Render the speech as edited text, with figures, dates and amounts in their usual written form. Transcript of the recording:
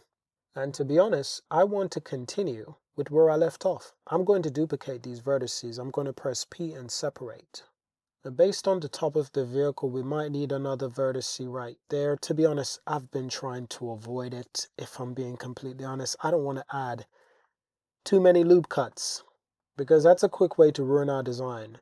And to be honest, I want to continue with where I left off. I'm going to duplicate these vertices. I'm going to press P and separate. Now, based on the top of the vehicle, we might need another vertex right there. To be honest, I've been trying to avoid it. If I'm being completely honest, I don't want to add too many loop cuts, because that's a quick way to ruin our design.